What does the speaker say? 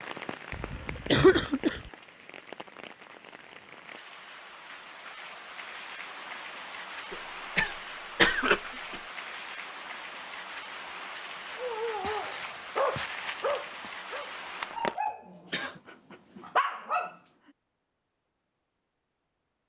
(no speech)